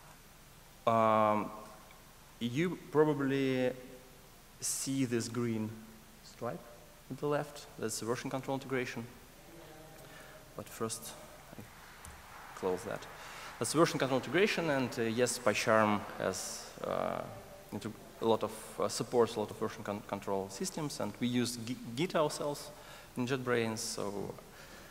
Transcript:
You probably see this green stripe on the left. That's the version control integration. But first, I close that. That's version control integration, and yes, PyCharm has a lot of supports a lot of version control systems, and we use Git ourselves in JetBrains. So